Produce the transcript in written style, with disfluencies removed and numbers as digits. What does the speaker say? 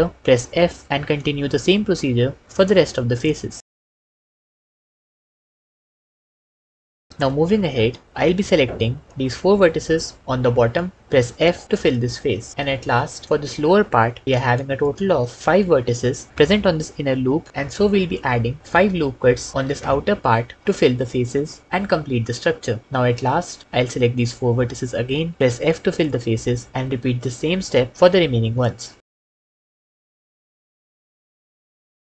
Press F and continue the same procedure for the rest of the faces. Now moving ahead, I'll be selecting these 4 vertices on the bottom. Press F to fill this face. And at last, for this lower part, we are having a total of 5 vertices present on this inner loop, and so we'll be adding 5 loop cuts on this outer part to fill the faces and complete the structure. Now at last, I'll select these 4 vertices again, press F to fill the faces, and repeat the same step for the remaining ones.